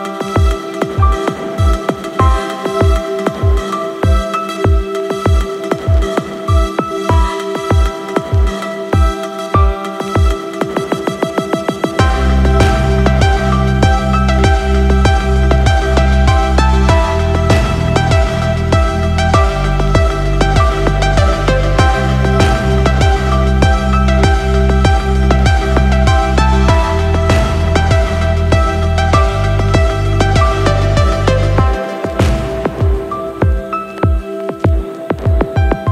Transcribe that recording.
(no speech)